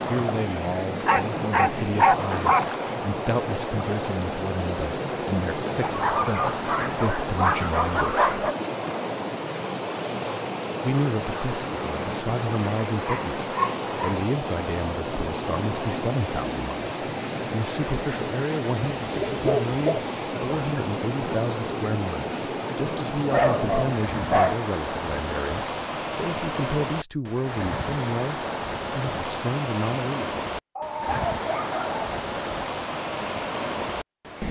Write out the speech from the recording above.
Here they lolled, blinking their hideous eyes, and doubtless conversing with one another in their sixth sense, fifth-dimension language. We knew that the crystal world was 500 miles in thickness, and the inside diameter of the Pole Star must be 7,000 miles, and the superficial area 165,480,000 square miles. Just as we often compare nations by their relative land areas, so if we compare these two worlds in the same way, we have a strange anomaly.